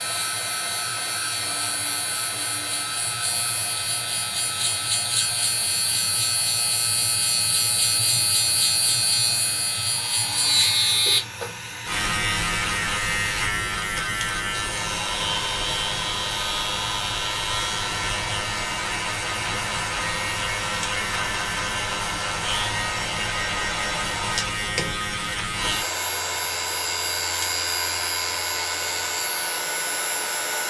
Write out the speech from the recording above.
(no speech)